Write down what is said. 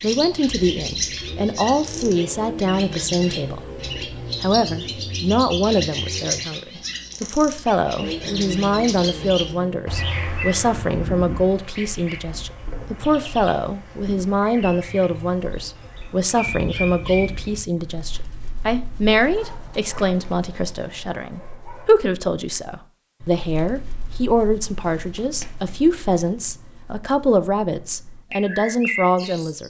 They went into the inn, and all three sat down at the same table. However, not one of them was very hungry. The poor fellow, with his mind on the field of wonders, was suffering from a gold piece indigestion. "I married?" exclaimed Monte Cristo, shuddering. "Who could have told you so?" The hare, he ordered some partridges, a few pheasants, a couple of rabbits, and a dozen frogs and lizards.